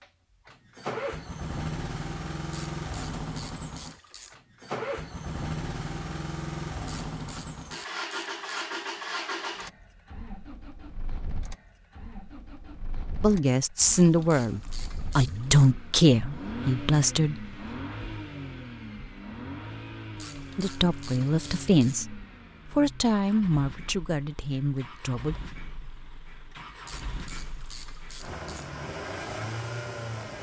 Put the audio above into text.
Guests in the world. I don't care, he blustered. The top rail of the fence. For a time, Margaret regarded him with trouble.